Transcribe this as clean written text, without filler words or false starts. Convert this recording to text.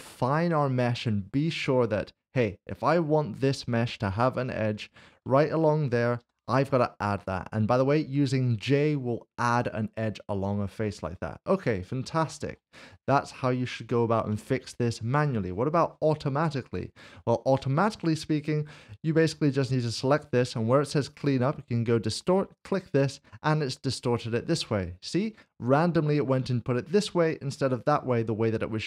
define our mesh and be sure that, hey, if I want this mesh to have an edge right along there, I've got to add that. And by the way, using J will add an edge along a face like that. Okay, fantastic. That's how you should go about and fix this manually. What about automatically? Well, automatically speaking, you basically just need to select this, and where it says clean up, you can go distort, click this, and it's distorted it this way. See? Randomly it went and put it this way instead of that way, the way that it was